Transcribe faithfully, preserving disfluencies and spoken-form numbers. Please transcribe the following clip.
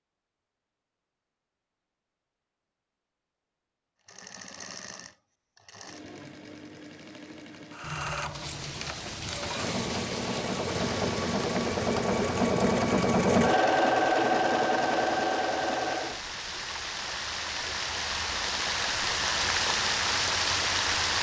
(no speech)